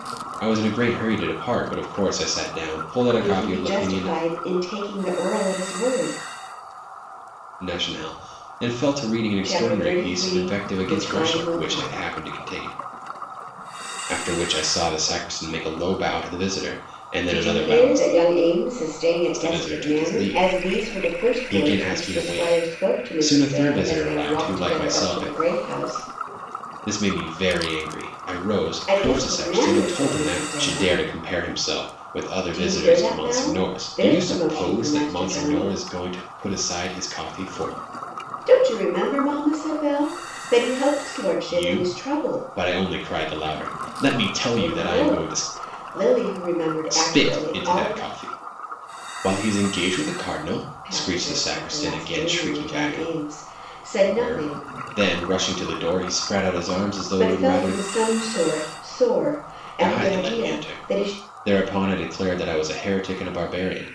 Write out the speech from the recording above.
I was in a great hurry to depart, but of course I sat down, pulled out a copy of L'Opinion in taking the Earl at his word. National, and fell to reading an extraordinary piece of invective against Russia, which it happened to contain. After which I saw the sacristan make a low bow to the visitor, and then another bow. That young Ames sustained an estimate as these were the first he again asked me to wait. Soon a third visitor arrived who, like myself, this made me very angry. I rose, approached the sacristan, and told him that should dare to compare himself with other visitors to Monsignor's. Do you suppose that Monsignor is going to put aside his coffee for him? Don't you remember, Mama said Belle? That he helped his lordship in his trouble. But I only cried the louder. Let me tell you that I am going to spit into that coffee. While he is engaged with the cardinal, screeched the sacristan again, shrieking back at him. Said nothing. Then, rushing to the door, he spread out his arms as though he would rather die than let me enter. Thereupon I declared that I was a heretic and a barbarian.